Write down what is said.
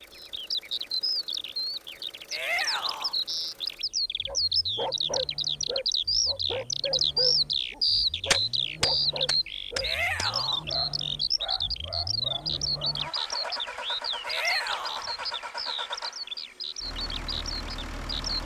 (no speech)